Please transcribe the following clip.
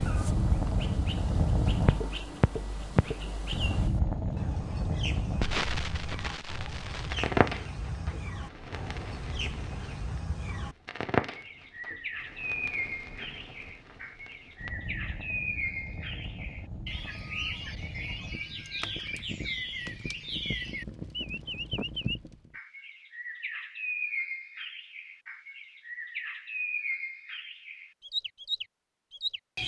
(no speech)